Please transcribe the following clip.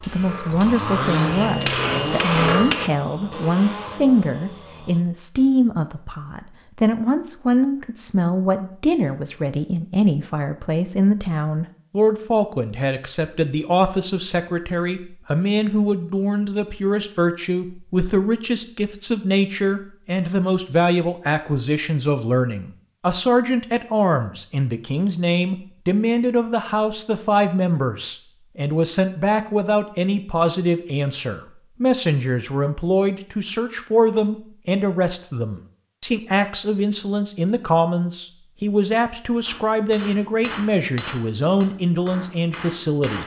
The most wonderful thing was that when one held one's finger in the steam of the pot, then at once one could smell what dinner was ready in any fireplace in the town. Lord Falkland had accepted the office of secretary, a man who adorned the purest virtue with the richest gifts of nature and the most valuable acquisitions of learning. A sergeant-at-arms, in the king's name, demanded of the House the 5 members, and was sent back without any positive answer. Messengers were employed to search for them and arrest them. Seeing acts of insolence in the Commons, he was apt to ascribe them in a great measure to his own indolence and facility.